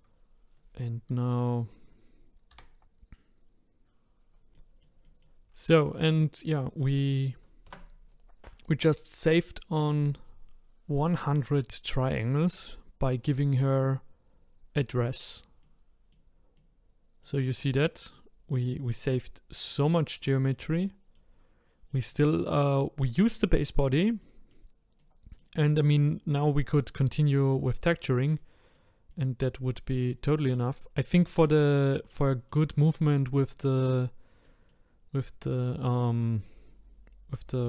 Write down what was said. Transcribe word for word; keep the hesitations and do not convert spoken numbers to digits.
And now, so, and yeah, we, we just saved on one hundred triangles by giving her address. So you see that we, we saved so much geometry. We still, uh, we used the base body. And I mean, now we could continue with texturing, and that would be totally enough. I think for the for a good movement with the with the um with the